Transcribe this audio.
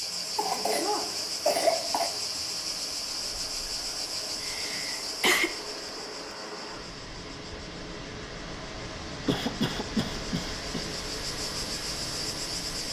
(no speech)